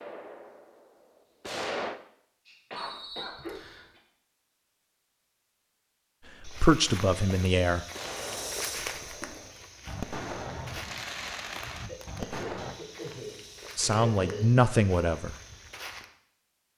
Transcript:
Perched above him in the air. Sound like nothing whatever.